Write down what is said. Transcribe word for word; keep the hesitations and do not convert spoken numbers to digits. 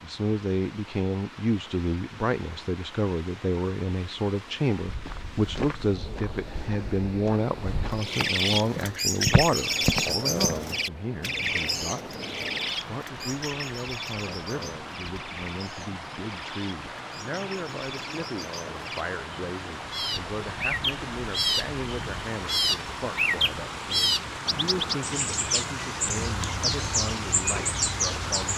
As soon as they became used to the brightness, they discovered that they were in a sort of chamber, which looked as if it had been worn out by constant and long action of water. Well, they are from here, they thought. But if we were on the other side of the river, we would find them to be big trees. Now we are by the smithy, fire blazing, and where the half-naked men are banging with their hammers to the spark flying up. We were thinking the presence of man and other signs of light for our father's